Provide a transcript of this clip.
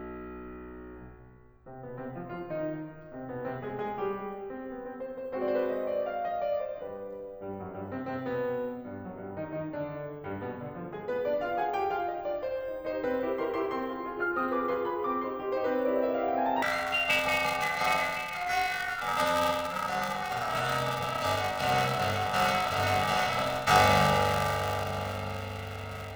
(no speech)